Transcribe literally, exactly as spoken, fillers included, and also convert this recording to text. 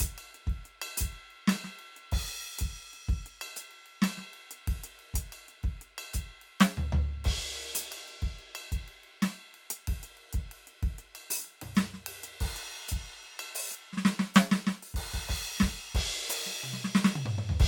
(no speech)